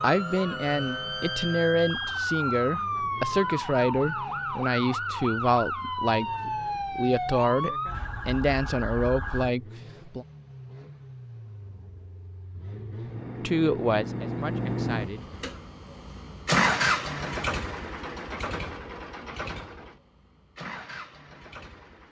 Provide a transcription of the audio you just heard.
I've been an itinerant singer, a circus rider, when I used to vault like leotard and dance on a rope like two was as much excited